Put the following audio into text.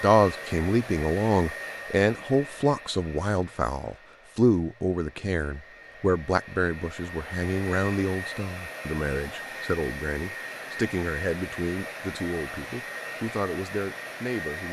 dogs came leaping along, and whole flocks of wildfowl flew over the cairn, where blackberry bushes were hanging round the old stone. "The marriage," said old Granny, sticking her head between the two old people, who thought it was their neighbor who